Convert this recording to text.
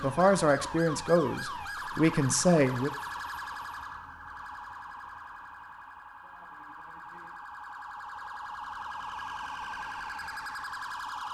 So far as our experience goes, we can say with